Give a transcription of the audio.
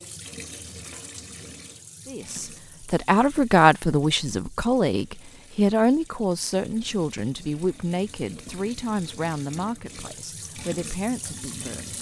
This, that out of regard for the wishes of a colleague, he had only caused certain children to be whipped naked 3 times round the marketplace, where their parents had been burnt.